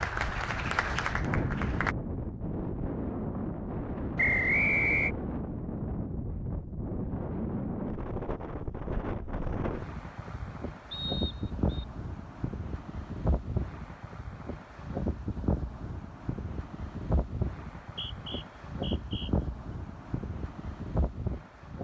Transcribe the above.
(no speech)